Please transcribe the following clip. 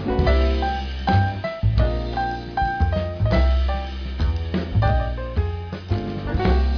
(no speech)